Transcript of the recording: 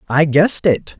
I guessed it.